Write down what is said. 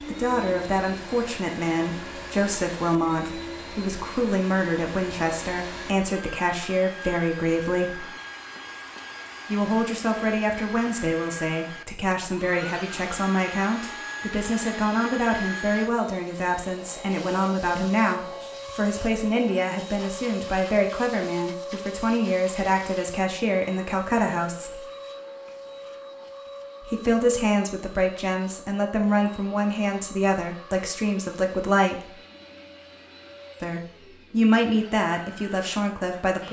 the daughter of that unfortunate man, Joseph Wilmot, who was cruelly murdered at Winchester," answered the cashier very gravely. "You will hold yourself ready after Wednesday, we'll say, to cash some very heavy checks on my account?" The business had gone on without him very well during his absence, and it went on without him now, for his place in India had been assumed by a very clever man who for 20 years had acted as cashier in the Calcutta House. He filled his hands with the bright gems and let them run from one hand to the other like streams of liquid light. "You might meet that if you left Shorncliffe by the